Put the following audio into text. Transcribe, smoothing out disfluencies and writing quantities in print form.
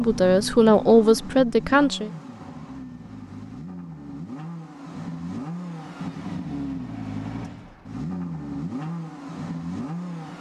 distributors who now overspread the country.